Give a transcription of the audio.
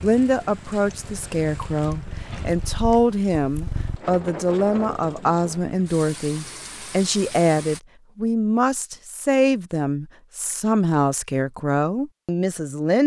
Linda approached the Scarecrow and told him of the dilemma of Ozma and Dorothy, and she added, "We must save them somehow, Scarecrow." Mrs. Linda